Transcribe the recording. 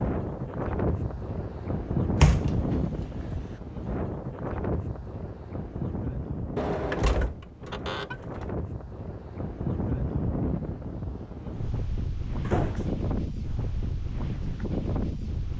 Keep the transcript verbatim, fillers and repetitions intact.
(no speech)